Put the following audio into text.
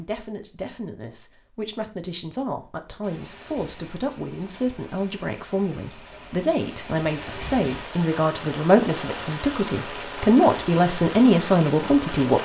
definiteness which mathematicians are, at times, forced to put up with in certain algebraic formulae. The date, I may thus say, in regard to the remoteness of its antiquity, cannot be less than any assignable quantity whatsoever.